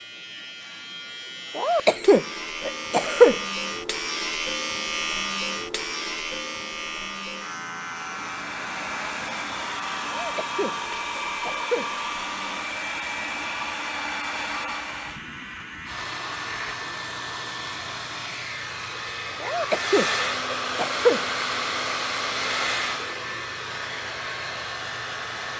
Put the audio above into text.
(no speech)